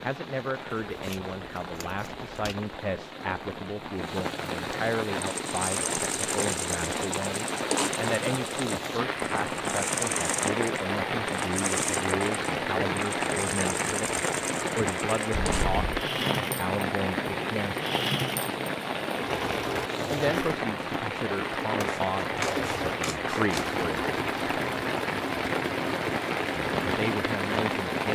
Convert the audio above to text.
Has it never occurred to anyone how the last deciding test applicable to adults is entirely outside the technical and grammatical realm, and that any school's first class professor has little or nothing to do with the rules and calibers of ordinary civics, or the blood-ridden talk of town-going dictionary? And then proceeds to consider common law free, for instance. They would have no